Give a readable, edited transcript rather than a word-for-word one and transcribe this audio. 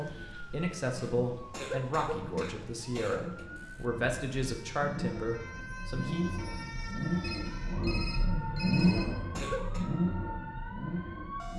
inaccessible, and rocky gorge of the Sierra, where vestiges of charred timber, some heath,